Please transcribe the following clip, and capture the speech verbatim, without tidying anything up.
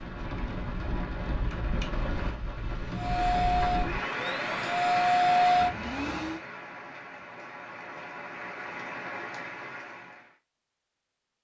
(no speech)